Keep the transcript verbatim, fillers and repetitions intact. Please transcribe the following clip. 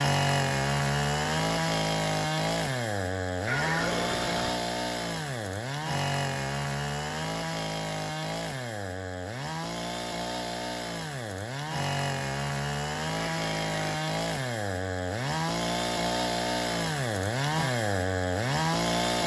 (no speech)